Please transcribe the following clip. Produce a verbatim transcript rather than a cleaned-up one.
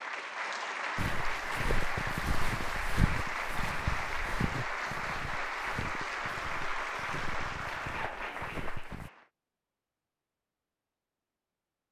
(no speech)